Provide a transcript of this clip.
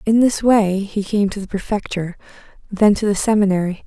In this way, he came to the prefecture, then to the seminary,